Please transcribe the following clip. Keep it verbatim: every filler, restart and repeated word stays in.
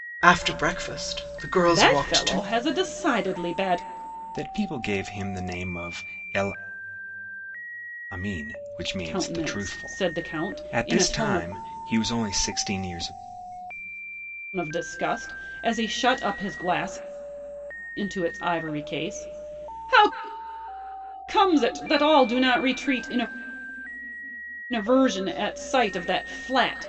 After breakfast, the girls that walked to... That fellow has a decidedly bad... That people gave him the name of El Amin, which means the truthful, said the Count. At this time, he was only sixteen years of disgust, as he shut up his glass into its ivory case. How comes it that all do not retreat in aversion at sight of that flat,